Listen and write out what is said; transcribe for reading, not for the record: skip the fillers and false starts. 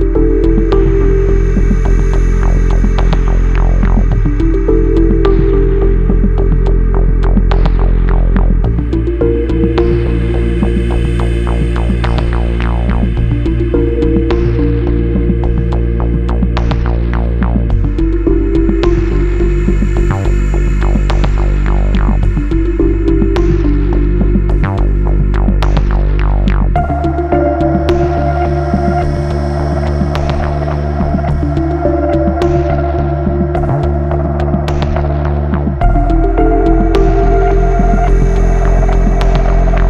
(no speech)